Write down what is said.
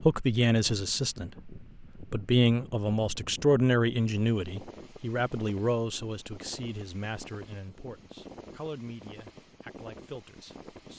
Hook began as his assistant, but being of a most extraordinary ingenuity, he rapidly rose so as to exceed his master in importance. Colored media act like filters,